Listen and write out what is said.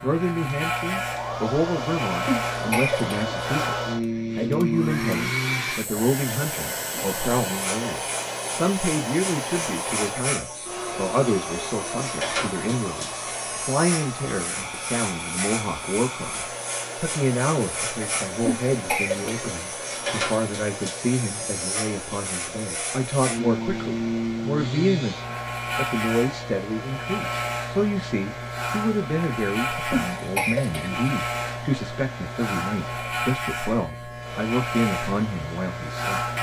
Northern New Hampshire, the whole of Vermont, and western Massachusetts had no human tenants, but the roving hunter, or prowling land. Some paid yearly tribute to their tyrants, while others were sole subjects to their inroads, flying in terror at the sound of the Mohawk war cry. It took me an hour to place my whole head within the opening, so far that I could see him as he lay upon his bed. I talked more quickly, more vehemently, but the noise steadily increased. So you see, he would have been a very profound old man indeed, to suspect me 30 nights. Just at 12, I looked in upon him while he slept.